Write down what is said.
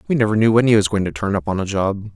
We never knew when he was going to turn up on a job.